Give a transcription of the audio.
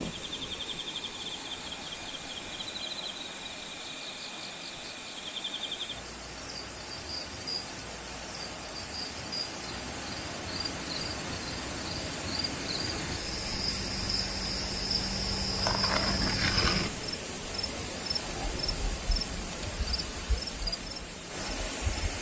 (no speech)